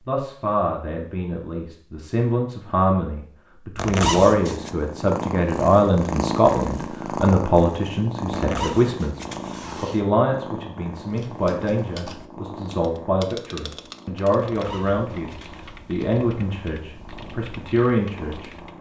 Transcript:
Thus far there had been at least the semblance of harmony between the warriors who had subjugated Ireland and Scotland and the politicians who sat at Westminster. But the alliance which had been cemented by danger was dissolved by victory. The majority of the Roundheads, the Anglican Church, the Presbyterian Church,